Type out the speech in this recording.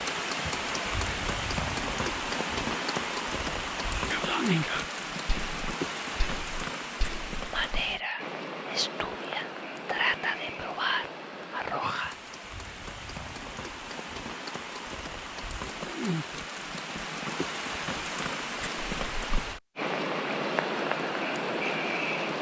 Cronònica. Manera, estudia, trata de probar, arroja.